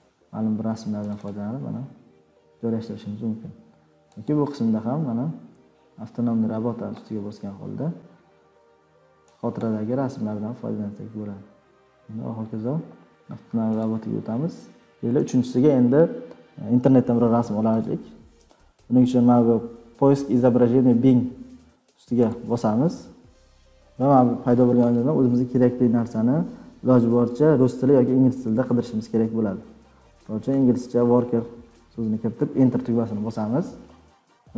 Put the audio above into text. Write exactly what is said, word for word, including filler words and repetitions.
ma'lum bir rasmlardan foydalanib mana joylashtirishimiz mumkin. Yoki bu qismda ham mana avtonomli robotani ustiga bosgan holda xotiradagi rasmlardan foydalansak bo'ladi. Endi hokazo avtonomli robotiga o'tamiz. Deyli uchinchisiga endi internetdan bir rasm olardik. Buning uchun mana bu poisk изображение Bing ustiga bosamiz va mana bu paydo bo'lgan joydan o'zimizga kerakli narsani iloji boricha rus tili yoki ingliz tilida qidirishimiz kerak bo'ladi. Misol uchun inglizcha worker so'zini kiritib enter tugmasini bosamiz.